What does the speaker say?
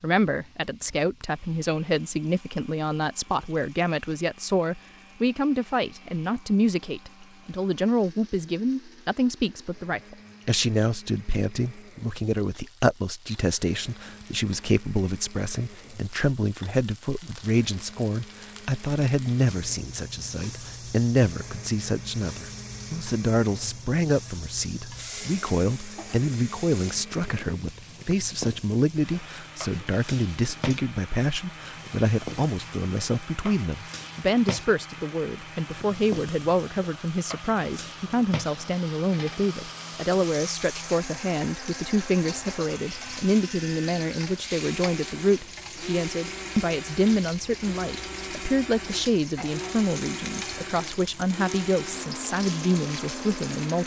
Remember, added the scout, tapping his own head significantly on that spot where Gamut was yet sore, we come to fight, and not to musicate. Until the general whoop is given, nothing speaks but the rifle. As she now stood panting, looking at her with the utmost detestation that she was capable of expressing, and trembling from head to foot with rage and scorn, I thought I had never seen such a sight, and never could see such another. Rosa Dartle sprang up from her seat, recoiled, and in recoiling struck at her with a face of such malignity, so darkened and disfigured by passion, that I had almost thrown myself between them. The band dispersed at the word, and before Hayward had well recovered from his surprise, he found himself standing alone with David. A Delaware stretched forth a hand, with the 2 fingers separated, and indicating the manner in which they were joined at the root. He answered, by its dim and uncertain light, appeared like the shades of the infernal regions, across which unhappy ghosts and savage demons were flitting in multitudes.